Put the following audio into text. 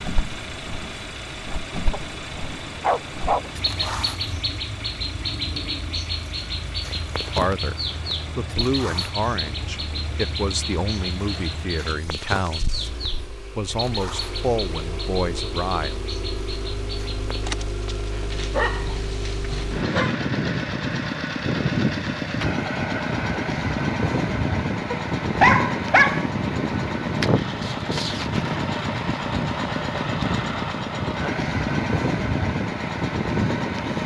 Farther, the Blue and Orange, it was the only movie theater in town, was almost full when the boys arrived.